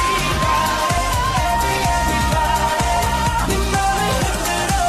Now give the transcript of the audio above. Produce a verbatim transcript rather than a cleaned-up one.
(no speech)